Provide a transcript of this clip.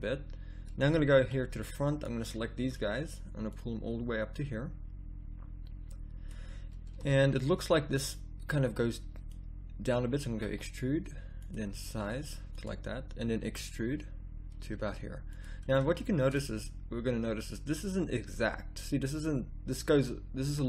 bit. Now I'm going to go here to the front. I'm going to select these guys. I'm going to pull them all the way up to here. And it looks like this kind of goes down a bit, so I'm going to go extrude, then size to like that, and then extrude to about here. Now what you can notice is, this isn't exact. See, this is a